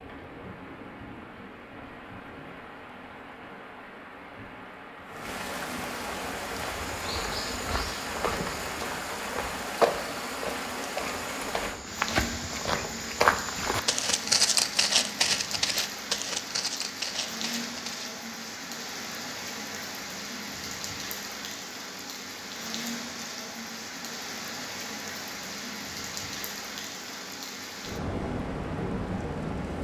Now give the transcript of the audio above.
(no speech)